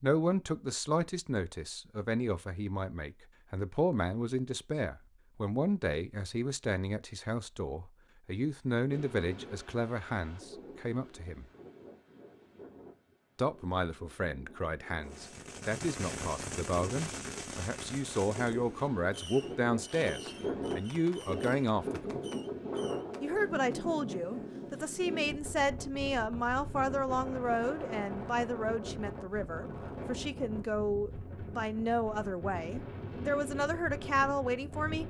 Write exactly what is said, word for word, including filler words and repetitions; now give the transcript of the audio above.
No one took the slightest notice of any offer he might make, and the poor man was in despair, when one day, as he was standing at his house door, a youth known in the village as Clever Hans came up to him. "Stop, my little friend," cried Hans. "That is not part of the bargain. Perhaps you saw how your comrades walked downstairs, and you are going after them." "You heard what I told you, that the sea maiden said to me a mile farther along the road, and by the road she meant the river, for she can go by no other way. There was another herd of cattle waiting for me,